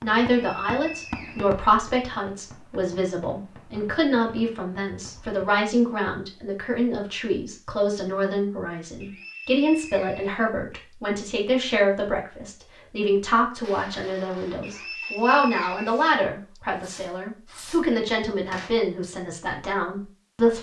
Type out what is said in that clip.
Neither the islets nor Prospect Heights was visible, and could not be from thence, for the rising ground and the curtain of trees closed the northern horizon. Gideon Spilett and Herbert went to take their share of the breakfast, leaving Top to watch under the windows. "Wow now, and the ladder!" cried the sailor. "Who can the gentleman have been who sent us that down?" The